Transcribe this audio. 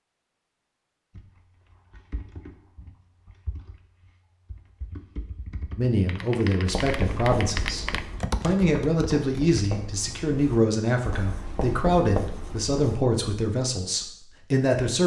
over their respective provinces. Finding it relatively easy to secure Negroes in Africa, they crowded the southern ports with their vessels, in that their